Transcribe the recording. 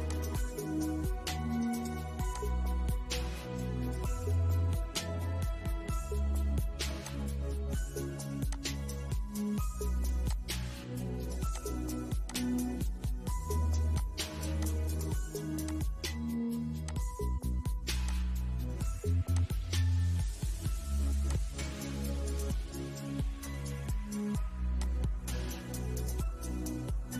(no speech)